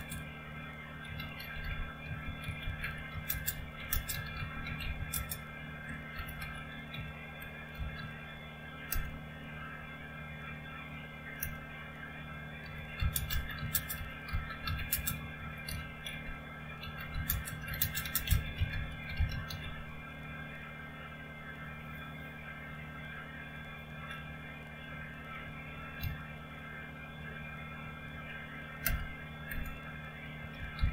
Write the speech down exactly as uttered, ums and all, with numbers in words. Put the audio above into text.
(no speech)